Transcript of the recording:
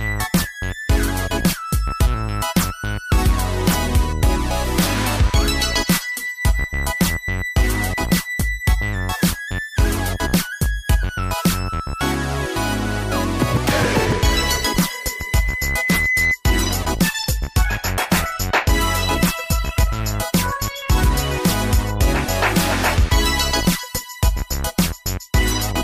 (no speech)